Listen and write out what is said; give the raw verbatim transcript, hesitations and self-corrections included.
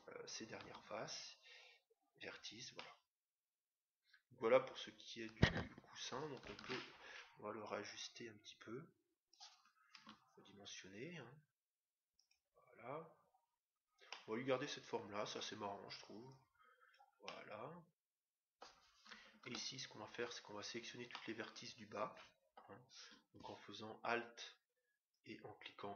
euh, ces dernières faces, vertices, voilà. Voilà pour ce qui est du coussin, donc on peut, on va le rajuster un petit peu, dimensionner, hein. Voilà. On va lui garder cette forme là, c'est assez marrant je trouve. Voilà. Et ici ce qu'on va faire, c'est qu'on va sélectionner toutes les vertices du bas, hein. Donc en faisant Alt et en cliquant